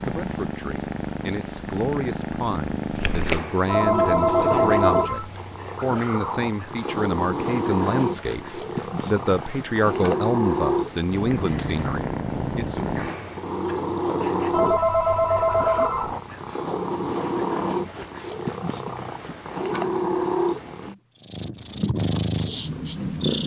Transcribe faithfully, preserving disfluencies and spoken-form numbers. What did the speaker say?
Fretford tree, in its glorious prime, is a grand and towering object, forming the same feature in the Marquesan landscape that the patriarchal elm buds in New England scenery is.